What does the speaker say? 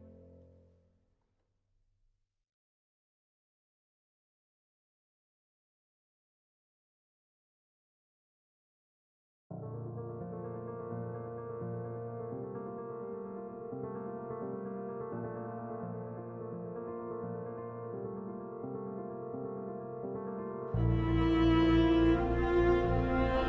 (no speech)